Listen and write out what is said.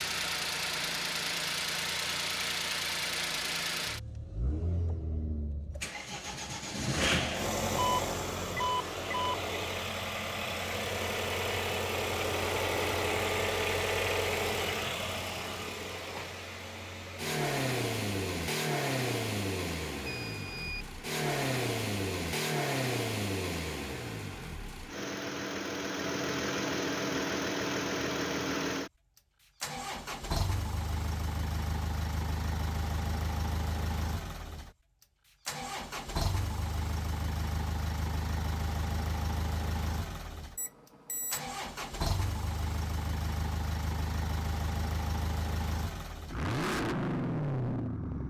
(no speech)